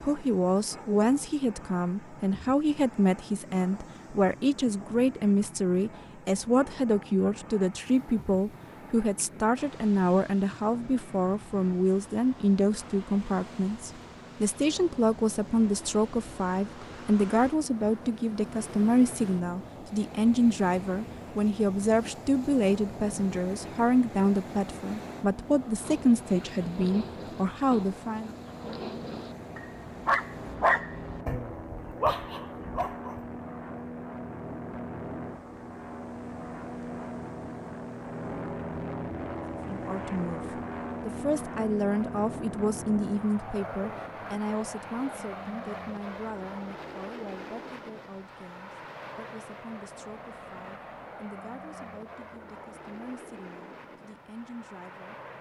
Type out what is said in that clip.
who he was, whence he had come, and how he had met his end, were each as great a mystery as what had occurred to the three people who had started an hour and a half before from Willesden in those two compartments. The station clock was upon the stroke of 5, and the guard was about to give the customary signal to the engine driver when he observed two belated passengers hurrying down the platform. But what the second stage had been, or how the final... The first I learned of it was in the evening paper, and I was at once certain that my brother and McCoy were back at their old games. That was upon the stroke of 5, and the guard was about to give the customary signal to the engine driver